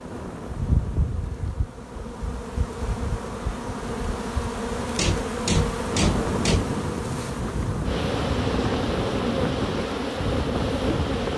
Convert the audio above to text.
(no speech)